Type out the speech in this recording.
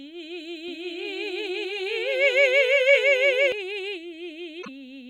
(no speech)